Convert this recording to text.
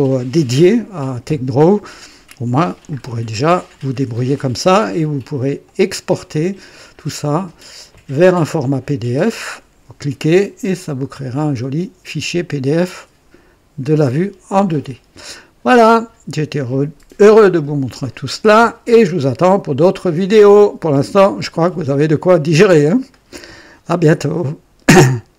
dédié à TechDraw. Au moins, vous pourrez déjà vous débrouiller comme ça et vous pourrez exporter tout ça vers un format PDF. Vous cliquez et ça vous créera un joli fichier PDF de la vue en 2D. Voilà, j'étais heureux de vous montrer tout cela et je vous attends pour d'autres vidéos. Pour l'instant, je crois que vous avez de quoi digérer. À bientôt.